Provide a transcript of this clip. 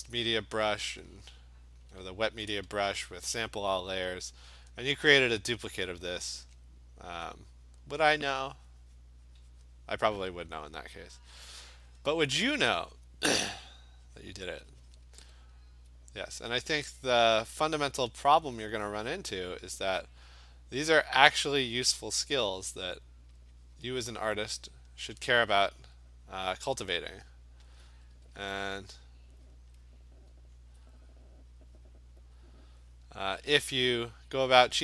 media brush, or the wet media brush with sample all layers, and you created a duplicate of this. Would I know? I probably would know in that case. But would you know that you did it? Yes, and I think the fundamental problem you're going to run into is that these are actually useful skills that you as an artist should care about cultivating. And if you go about